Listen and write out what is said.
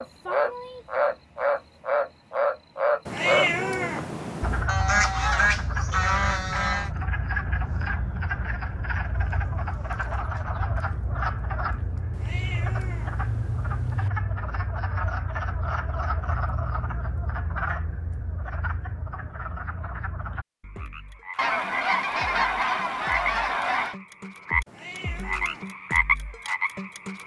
(no speech)